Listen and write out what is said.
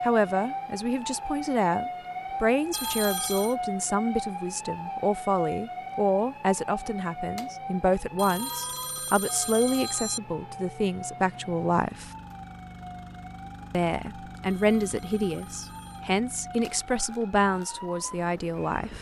However, as we have just pointed out, brains which are absorbed in some bit of wisdom or folly, or, as it often happens, in both at once, are but slowly accessible to the things of actual life. There, and renders it hideous, hence inexpressible bounds towards the ideal life.